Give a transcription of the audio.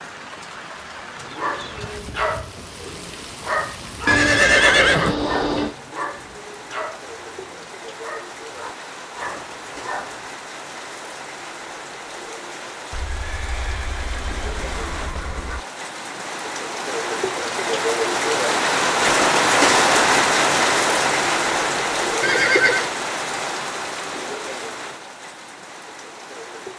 (no speech)